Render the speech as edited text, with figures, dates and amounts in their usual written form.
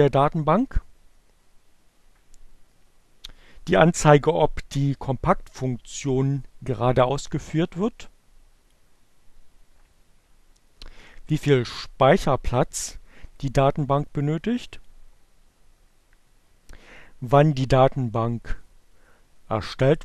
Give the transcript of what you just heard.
der Datenbank. Die Anzeige, ob die Kompaktfunktion gerade ausgeführt wird. Wie viel Speicherplatz die Datenbank benötigt. Wann die Datenbank erstellt